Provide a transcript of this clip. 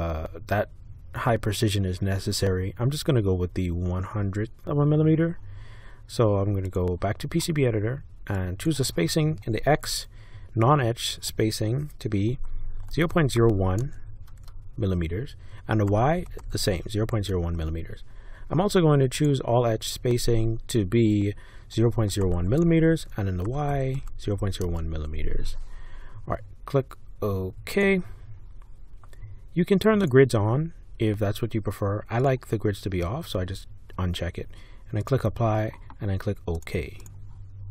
that high precision is necessary. I'm just going to go with the 100th of a millimeter. So I'm going to go back to PCB Editor and choose the spacing in the X non-etch spacing to be 0.01 millimeters, and the Y the same, 0.01 millimeters. I'm also going to choose all etch spacing to be 0.01 millimeters, and in the Y 0.01 millimeters. Alright, click OK. You can turn the grids on if that's what you prefer. I like the grids to be off, so I just uncheck it, and then click Apply, and then click OK.